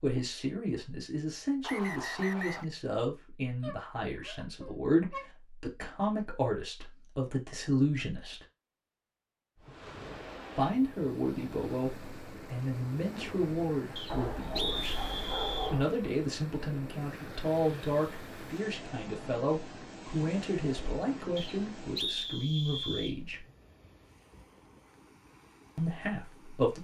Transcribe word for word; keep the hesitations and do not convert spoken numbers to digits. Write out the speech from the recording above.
But his seriousness is essentially the seriousness of, in the higher sense of the word, the comic artist of the disillusionist. Find her, worthy Bobo, and an immense reward will be yours. Another day, the simpleton encountered a tall, dark, fierce kind of fellow who answered his polite question with a scream of rage. One half of the